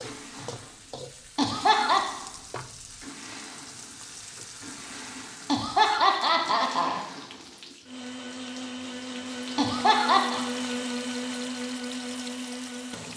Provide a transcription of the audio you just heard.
(no speech)